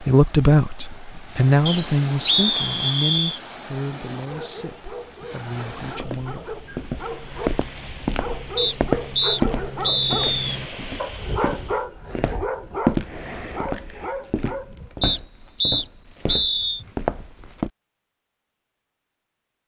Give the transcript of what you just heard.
He looked about, and now the thing was sinking, and Minnie heard the low sip of the encroaching water.